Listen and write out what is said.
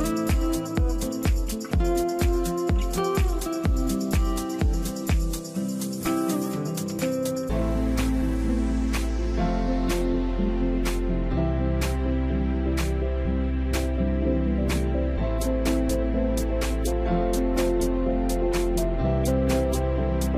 (no speech)